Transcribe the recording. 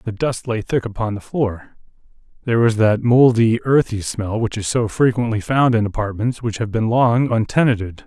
The dust lay thick upon the floor. There was that moldy, earthy smell which is so frequently found in apartments which have been long untenanted.